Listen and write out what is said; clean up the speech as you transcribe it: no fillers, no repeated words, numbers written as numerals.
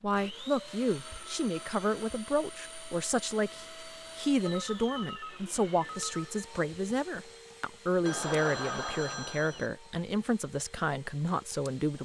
Why, look you, she may cover it with a brooch, or such like heathenish adornment, and so walk the streets as brave as ever. Early severity of the Puritan character, an inference of this kind could not so indubitably